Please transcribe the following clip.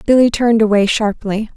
Billy turned away sharply.